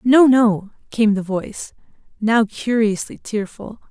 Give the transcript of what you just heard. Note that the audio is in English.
No, no, came the voice, now curiously tearful.